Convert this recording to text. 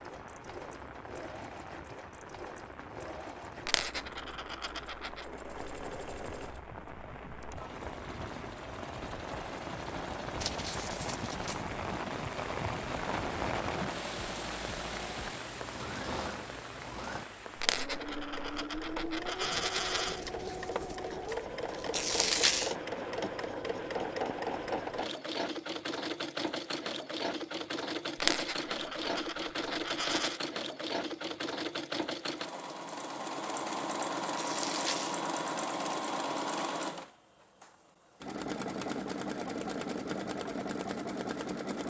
(no speech)